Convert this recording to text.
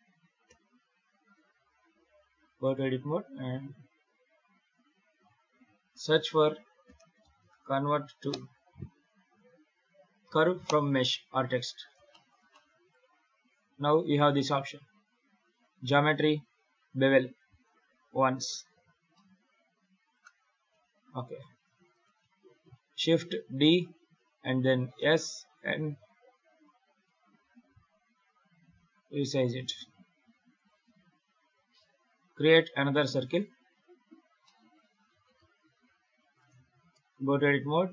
Go to edit mode and search for convert to curve from mesh or text. Now you have this option: geometry, bevel, once. Okay. Shift D and then S and resize it. Create another circle. Go to edit mode